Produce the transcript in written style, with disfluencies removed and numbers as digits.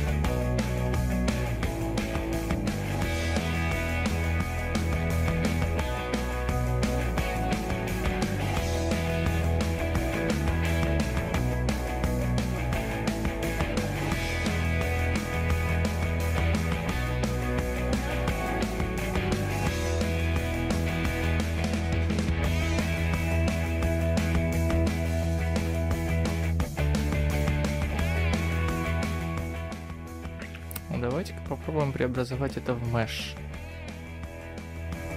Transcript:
Давайте-ка попробуем преобразовать это в mesh.